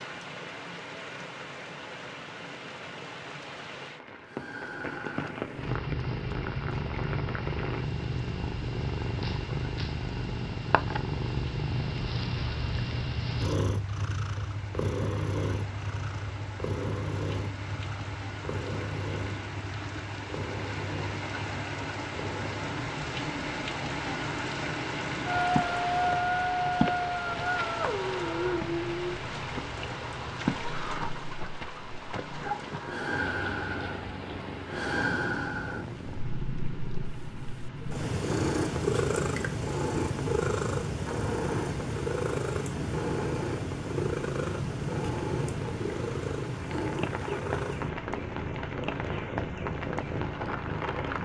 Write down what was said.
(no speech)